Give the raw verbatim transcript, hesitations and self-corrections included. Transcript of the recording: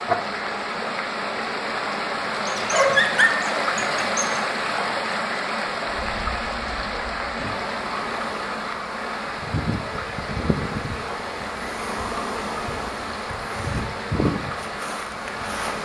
(no speech)